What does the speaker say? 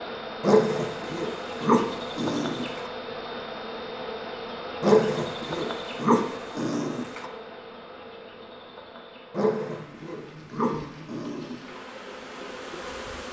(no speech)